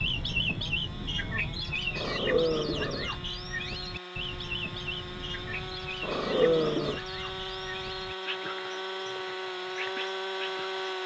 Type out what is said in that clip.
(no speech)